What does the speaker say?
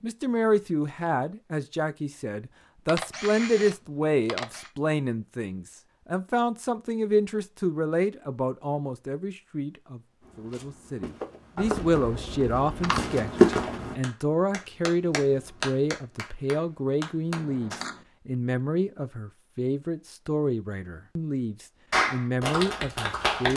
Mr. Merrithew had, as Jackie said, the splendidest way of splainin' things, and found something of interest to relate about almost every street of the little city. These willows she had often sketched, and Dora carried away a spray of the pale gray-green leaves in memory of her favorite story writer.